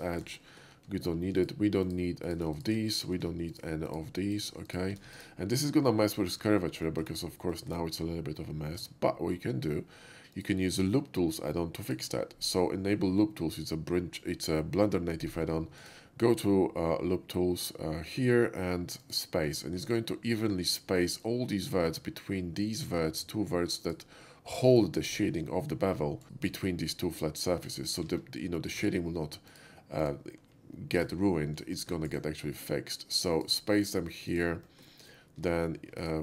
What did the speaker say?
edge. We don't need it. We don't need any of these. We don't need any of these, okay? And this is gonna mess with curvature because of course now it's a little bit of a mess. But what you can do, you can use the Loop Tools add-on to fix that. So enable Loop Tools. It's a Blender native add-on. Go to Loop Tools here and space, and it's going to evenly space all these verts between these verts, two verts that hold the shading of the bevel between these two flat surfaces. So the shading will not get ruined. It's gonna get actually fixed. So space them here, then